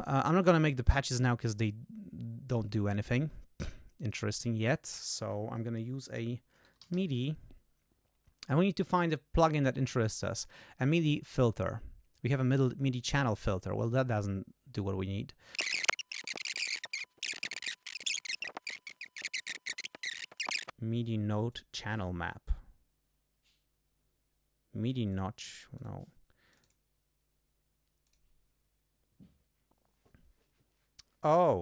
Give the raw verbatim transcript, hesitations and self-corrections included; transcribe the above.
Uh, I'm not gonna make the patches now because they don't do anything interesting yet. So I'm gonna use a MIDI, and we need to find a plugin that interests us. A MIDI filter. We have a middle MIDI channel filter. Well, that doesn't do what we need. MIDI note channel map. MIDI notch, no. Oh.